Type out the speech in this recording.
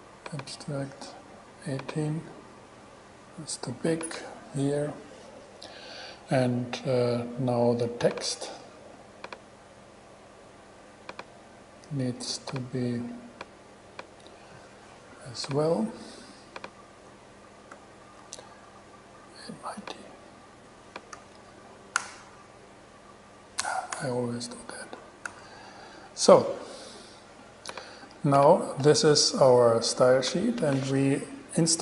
Abstract 18. That's the big here. And now the text needs to be as well. MIT. I always do that. So now this is our style sheet, and we install